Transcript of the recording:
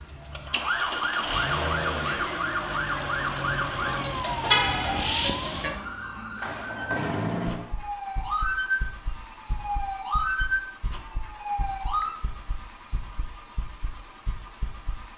(no speech)